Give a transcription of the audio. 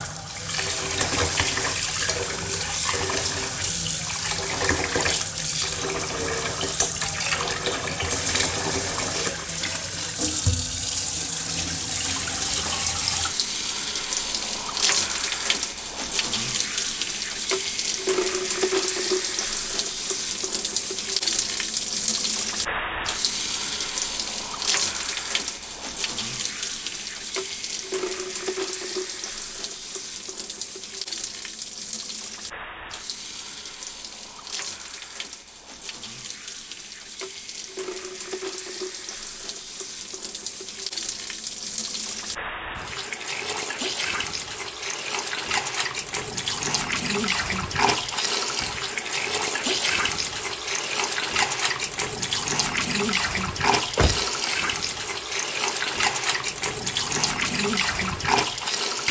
(no speech)